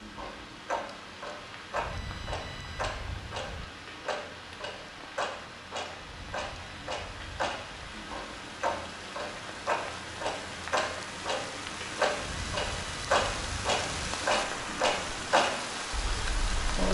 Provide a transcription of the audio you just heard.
(no speech)